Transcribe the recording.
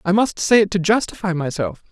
I must say it to justify myself.